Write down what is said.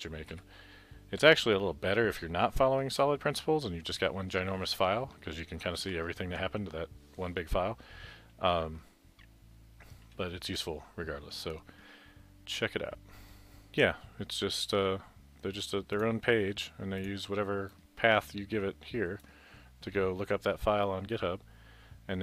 you're making. It's actually a little better if you're not following solid principles and you've just got one ginormous file, because you can kind of see everything that happened to that one big file. But it's useful regardless, so check it out. Yeah, it's just they're just their own page, and they use whatever path you give it here to go look up that file on GitHub.